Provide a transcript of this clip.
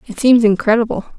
It seems incredible.